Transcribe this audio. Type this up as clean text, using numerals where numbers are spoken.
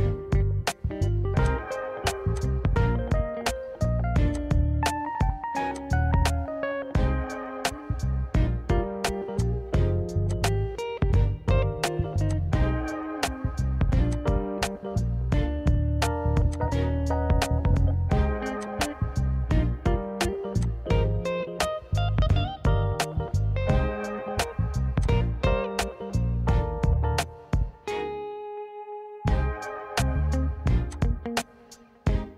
(no speech)